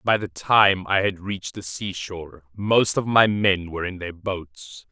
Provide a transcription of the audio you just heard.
By the time I had reached the seashore, most of my men were in their boats.